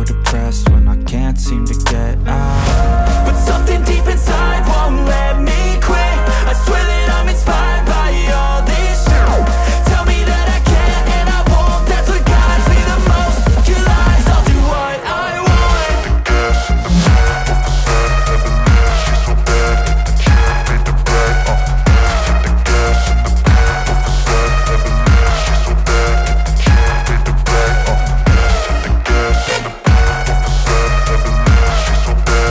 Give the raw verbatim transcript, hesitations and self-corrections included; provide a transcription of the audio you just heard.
depressed when I can't seem to get out. But something deep inside won't let me quit. I swear that I'm inspired by all this shit. Tell me that I can't and I won't. That's what guides me the most. Your lies, I'll do what I want. The gas in the back of the sun, never live. She's so bad, hit the gym, made the bread. Uh, hit the gas in the back of the sun, never live. She's so bad, hit the gym, made the bread. Uh, hit the gas in the back of the sun, never live. She's so bad.